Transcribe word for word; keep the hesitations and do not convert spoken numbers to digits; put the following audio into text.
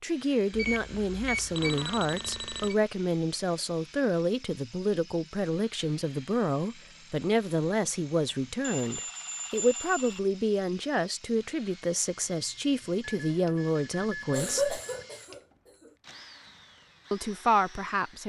Tregear did not win half so many hearts, or recommend himself so thoroughly to the political predilections of the borough, but nevertheless he was returned. It would probably be unjust to attribute this success chiefly to the young lord's eloquence. Too far, perhaps,